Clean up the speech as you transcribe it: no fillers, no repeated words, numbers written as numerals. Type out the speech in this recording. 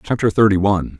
Chapter 31.